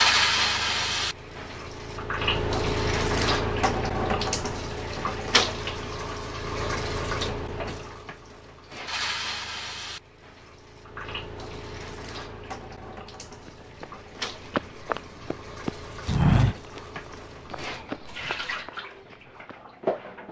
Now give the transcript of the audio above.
(no speech)